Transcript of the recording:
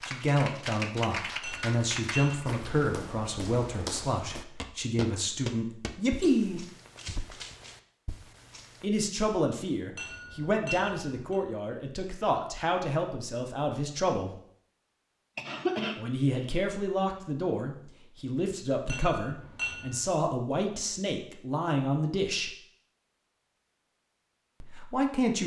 She galloped down a block, and as she jumped from a curb across a welter of slush, she gave a student yippee. In his trouble and fear, he went down into the courtyard and took thought how to help himself out of his trouble. When he had carefully locked the door, he lifted up the cover and saw a white snake lying on the dish. "Why can't you